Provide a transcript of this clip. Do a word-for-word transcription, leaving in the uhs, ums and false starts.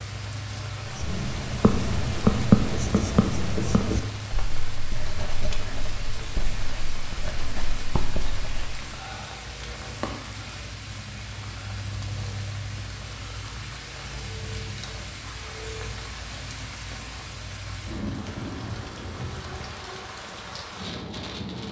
(no speech)